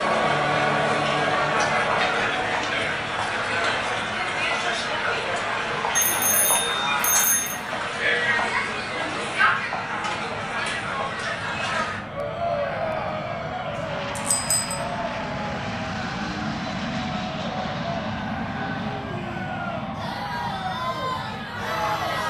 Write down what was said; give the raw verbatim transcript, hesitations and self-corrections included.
(no speech)